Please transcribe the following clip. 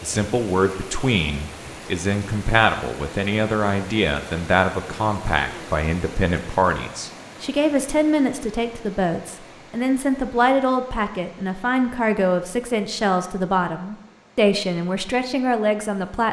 The simple word between is incompatible with any other idea than that of a compact by independent parties. She gave us 10 minutes to take to the boats, and then sent the blighted old packet and a fine cargo of 6-inch shells to the bottom station, and we're stretching our legs on the platform